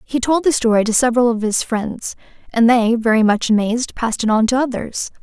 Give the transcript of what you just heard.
He told the story to several of his friends, and they, very much amazed, passed it on to others.